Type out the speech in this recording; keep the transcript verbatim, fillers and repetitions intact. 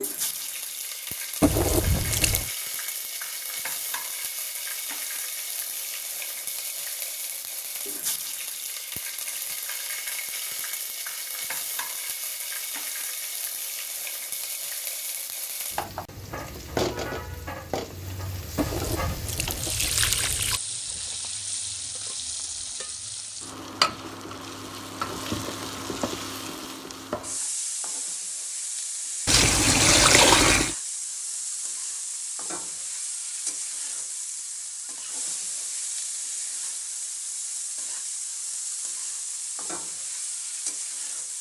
(no speech)